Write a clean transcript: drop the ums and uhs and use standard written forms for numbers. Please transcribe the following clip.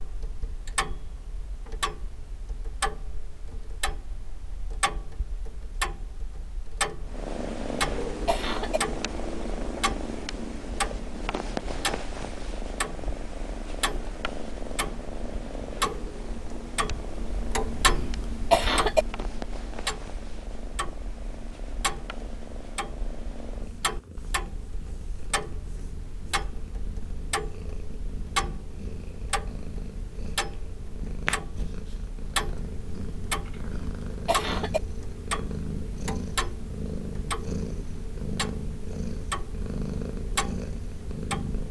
(no speech)